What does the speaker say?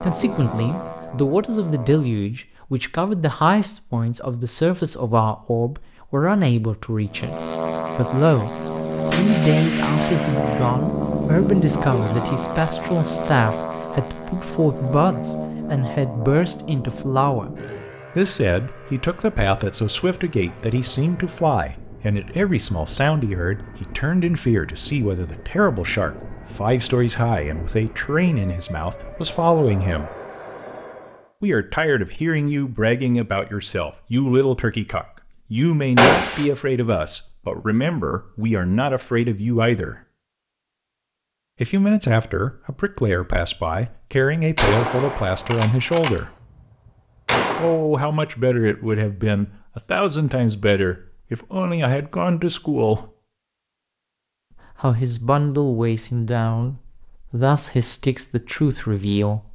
Consequently, the waters of the deluge, which covered the highest points of the surface of our orb, were unable to reach it. But lo, 3 days after he had gone, Urban discovered that his pastoral staff had put forth buds and had burst into flower. This said, he took the path at so swift a gait that he seemed to fly, and at every small sound he heard, he turned in fear to see whether the terrible shark, 5 stories high and with a train in his mouth, was following him. We are tired of hearing you bragging about yourself, you little turkey cock. You may not be afraid of us, but remember, we are not afraid of you either. A few minutes after, a bricklayer passed by, carrying a pail full of plaster on his shoulder. Oh, how much better it would have been, 1,000 times better, if only I had gone to school. How his bundle weighs him down, thus his sticks the truth reveal.